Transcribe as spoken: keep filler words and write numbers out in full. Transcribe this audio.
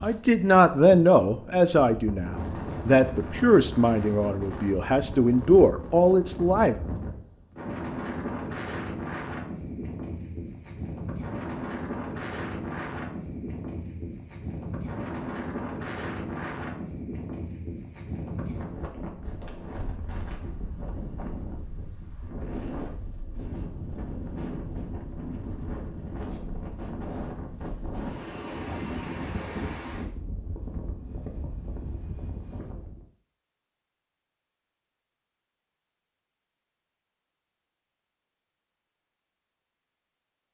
I did not then know, as I do now, that the purest minding automobile has to endure all its life.